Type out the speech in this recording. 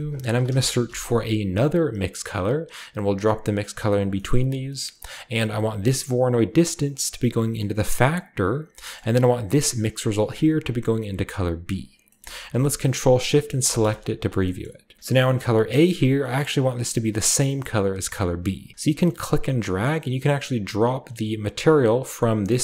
and I'm going to search for another mix color, and we'll drop the mix color in between these. And I want this Voronoi distance to be going into the factor, and then I want this mix result here to be going into color B. And let's Control Shift and select it to preview it. So now in color A here, I actually want this to be the same color as color B. So you can click and drag, and you can actually drop the material from this